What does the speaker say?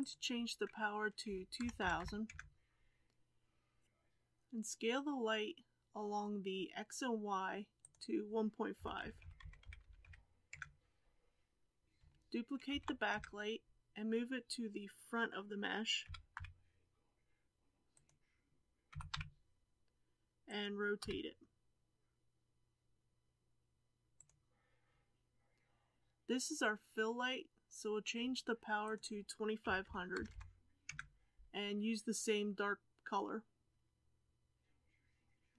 to change the power to 2000 and scale the light along the X and Y to 1.5. Duplicate the backlight and move it to the front of the mesh and rotate it. This is our fill light, so we'll change the power to 2500 and use the same dark color.